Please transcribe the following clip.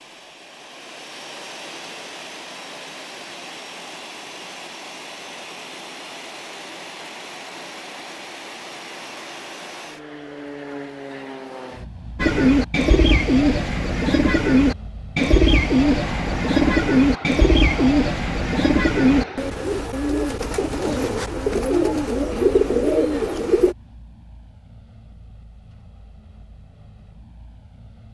(no speech)